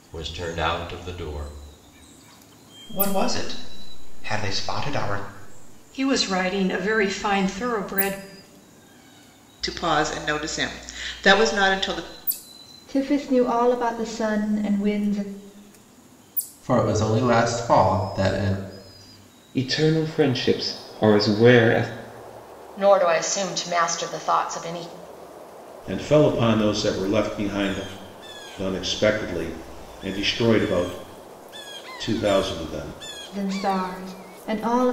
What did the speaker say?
was turned out of the door. What was it? Had they spotted our... He was riding a very fine thoroughbred. To pause and notice him. That was not until the... Tiphys knew all about the sun and winds and... For it was only last fall that eternal friendships are as rare as... Nor do I assume to master the thoughts of any... And fell upon those that were left behind unexpectedly, and destroyed about 2,000 of them. And stars, and all